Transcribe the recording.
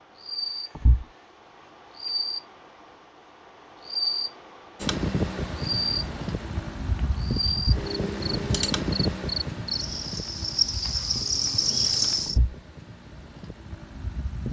(no speech)